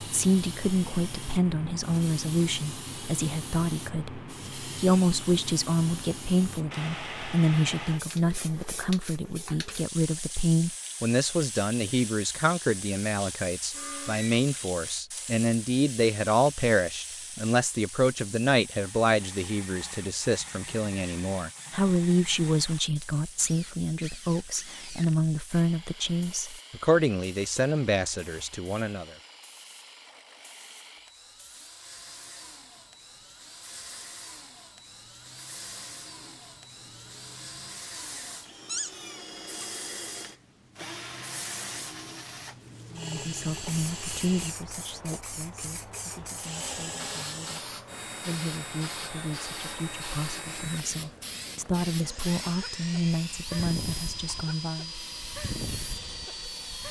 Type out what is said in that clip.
It seemed he couldn't quite depend on his own resolution, as he had thought he could. He almost wished his arm would get painful again, and then he should think of nothing but the comfort it would be to get rid of the pain. When this was done, the Hebrews conquered the Amalekites by main force, and indeed they had all perished, unless the approach of the night had obliged the Hebrews to desist from killing any more. How relieved she was when she had got safely under the oaks and among the fern of the chase. Accordingly, they sent ambassadors to one another. Himself an opportunity for such slight blessings as he had been afraid of when he refused to believe such a future possible for himself. He's thought of this pool often in the nights of the month that has just gone by.